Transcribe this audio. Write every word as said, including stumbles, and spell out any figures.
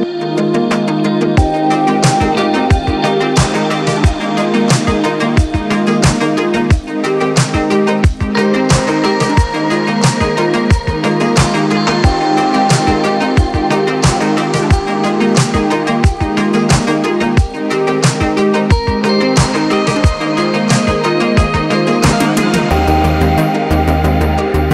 (no speech)